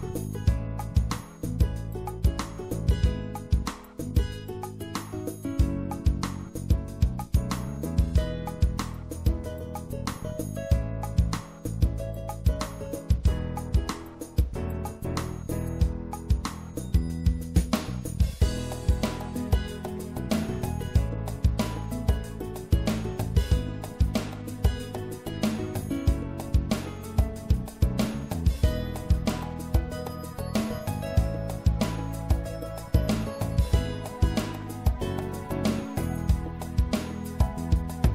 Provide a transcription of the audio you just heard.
(no speech)